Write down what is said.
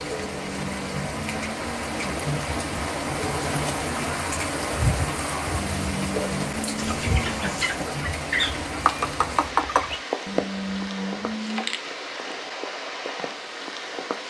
(no speech)